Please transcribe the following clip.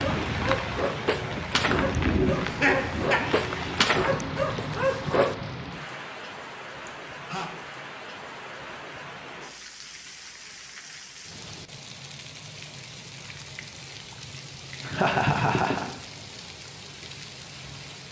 (no speech)